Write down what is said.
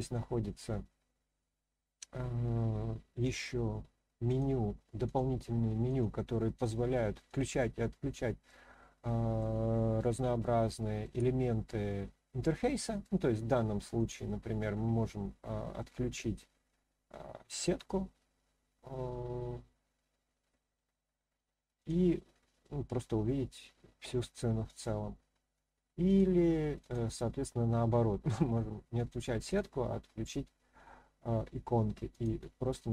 Здесь находится еще меню, дополнительные меню, которые позволяют включать и отключать разнообразные элементы интерфейса. Ну, то есть в данном случае, например, мы можем отключить сетку и просто увидеть всю сцену в целом. Или, соответственно, наоборот, мы можем не отключать сетку, а отключить иконки и просто